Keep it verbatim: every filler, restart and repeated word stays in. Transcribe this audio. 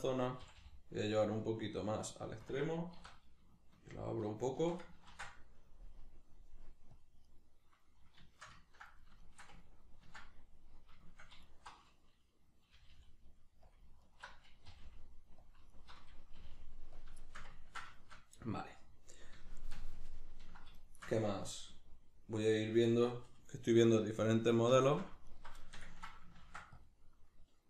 zona voy a llevar un poquito más al extremo, lo abro un poco. Vale. ¿Qué más? Voy a ir viendo, que estoy viendo diferentes modelos.